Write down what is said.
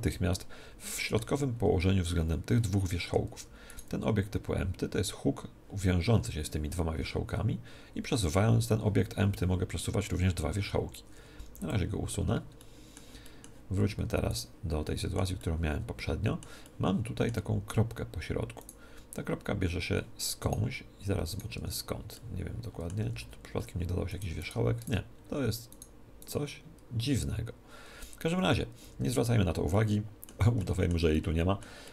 natychmiast w środkowym położeniu względem tych dwóch wierzchołków. Ten obiekt typu empty to jest hook wiążący się z tymi dwoma wierzchołkami i przesuwając ten obiekt empty mogę przesuwać również dwa wierzchołki. Na razie go usunę. Wróćmy teraz do tej sytuacji, którą miałem poprzednio. Mam tutaj taką kropkę po środku. Ta kropka bierze się skądś i zaraz zobaczymy skąd. Nie wiem dokładnie, czy tu przypadkiem nie dodał się jakiś wierzchołek. Nie, to jest coś dziwnego. W każdym razie, nie zwracajmy na to uwagi, udawajmy, że jej tu nie ma.